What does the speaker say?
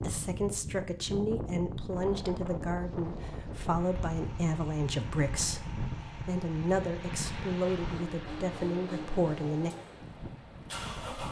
The second struck a chimney and plunged into the garden, followed by an avalanche of bricks. And another exploded with a deafening report in the next